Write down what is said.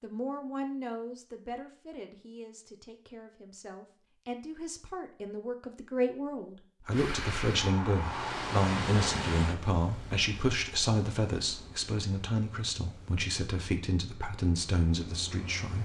The more one knows, the better fitted he is to take care of himself and do his part in the work of the great world. I looked at the fledgling bull, lying innocently in her palm, as she pushed aside the feathers, exposing a tiny crystal, when she set her feet into the patterned stones of the street shrine.